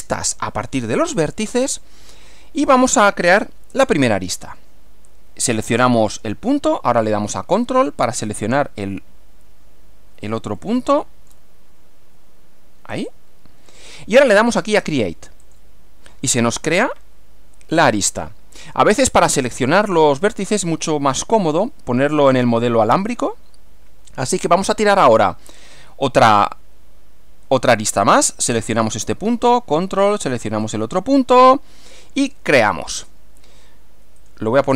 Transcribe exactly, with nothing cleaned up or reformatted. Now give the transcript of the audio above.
aristas a partir de los vértices y vamos a crear la primera arista. Seleccionamos el punto, ahora le damos a control para seleccionar el, el otro punto. Ahí. Y ahora le damos aquí a Create. Y se nos crea la arista. A veces para seleccionar los vértices es mucho más cómodo ponerlo en el modelo alámbrico. Así que vamos a tirar ahora otra, otra arista más. Seleccionamos este punto, control, seleccionamos el otro punto y creamos. Lo voy a poner